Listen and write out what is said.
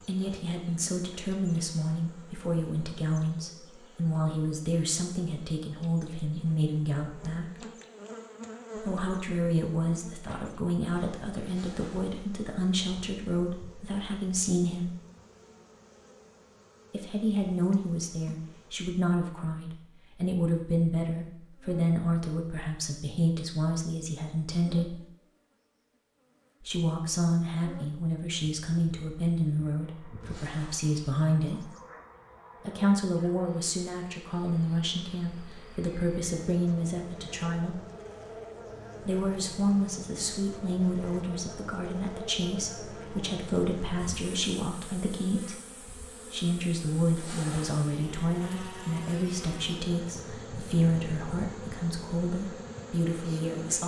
And yet he had been so determined this morning before he went to Gowings, and while he was there something had taken hold of him and made him gallop back. Oh, how dreary it was, the thought of going out at the other end of the wood into the unsheltered road without having seen him. If Hetty had known he was there, she would not have cried, and it would have been better, for then Arthur would perhaps have behaved as wisely as he had intended. She walks on, happy, whenever she is coming to a bend in the road, for perhaps he is behind it. A council of war was soon after called in the Russian camp for the purpose of bringing Mazeppa to trial. They were as formless as the sweet languid odors of the garden at the Chase, which had floated past her as she walked by the gate. She enters the wood where it is already twilight, and at every step she takes, the fear at her heart becomes colder, beautiful years